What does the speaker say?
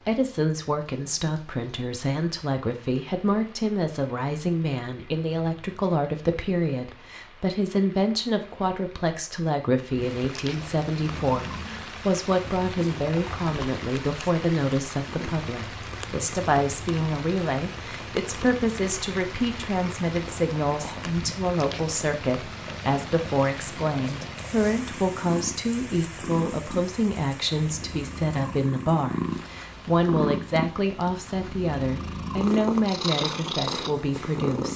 Edison's work in stop printers and telegraphy had marked him as a rising man in the electrical art of the period, but his invention of quadruplex telegraphy in 1874 was what brought him very prominently before the notice of the public. This device being a relay, its purpose is to repeat transmitted signals into a local circuit, as before explained. Current will cause two equal opposing actions to be set up in the bar. One will exactly offset the other, and no magnetic effect will be produced.